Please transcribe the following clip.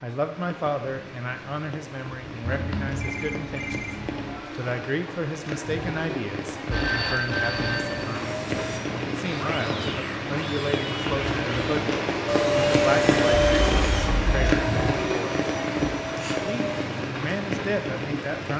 I loved my father, and I honor his memory and recognize his good intentions, but I grieve for his mistaken ideas of conferring happiness upon me. It seemed miles, undulating close to the foot, black and white faces, crater and forest. The man is dead, I think that time.